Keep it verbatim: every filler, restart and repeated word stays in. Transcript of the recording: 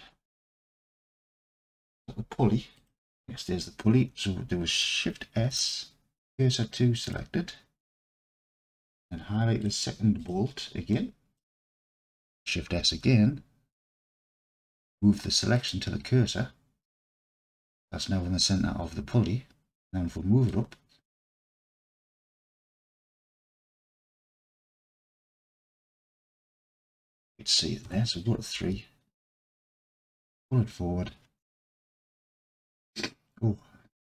the pulley. Yes, there's the pulley. So we'll do a Shift S, cursor two selected, and highlight the second bolt again. Shift S again. Move the selection to the cursor. That's now in the center of the pulley. Now if we move it up, you can see it there. So go to three, pull it forward. Oh,